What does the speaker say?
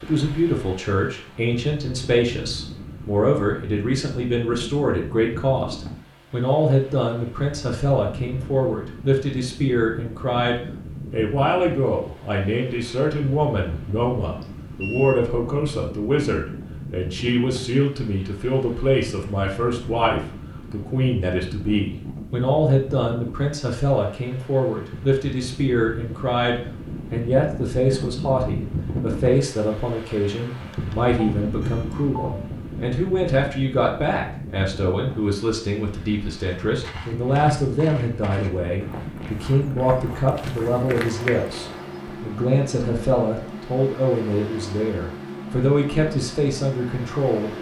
It was a beautiful church, ancient and spacious. Moreover, it had recently been restored at great cost. When all had done, the Prince Hafela came forward, lifted his spear, and cried, "A while ago I named a certain woman, Noma, the ward of Hokosa, the wizard, and she was sealed to me to fill the place of my first wife, the queen that is to be." When all had done, the Prince Hafela came forward, lifted his spear, and cried, and yet the face was haughty, a face that upon occasion might even become cruel. "And who went after you got back?" asked Owen, who was listening with the deepest interest. When the last of them had died away, the king brought the cup to the level of his lips. A glance at Hafela told Owen that it was there. For though he kept his face under control,